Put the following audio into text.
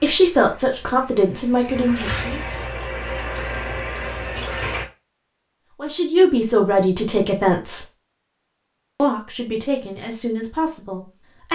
If she felt such confidence in my good intentions, why should you be so ready to take offense? A walk should be taken as soon as possible.